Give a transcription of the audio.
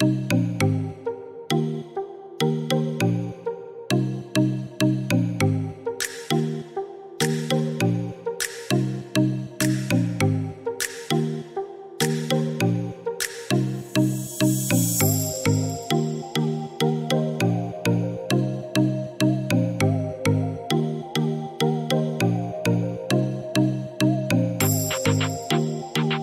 (no speech)